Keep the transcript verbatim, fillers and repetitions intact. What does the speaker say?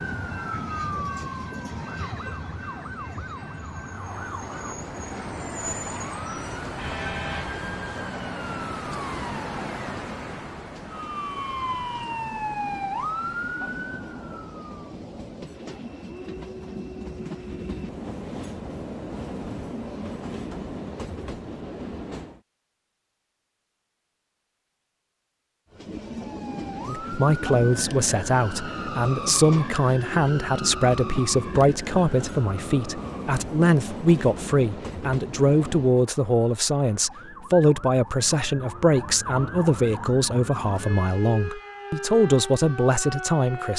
My clothes were set out, and some kind hand had spread a piece of bright carpet for my feet. At length we got free, and drove towards the Hall of Science, followed by a procession of brakes and other vehicles over half a mile long. He told us what a blessed time Christmas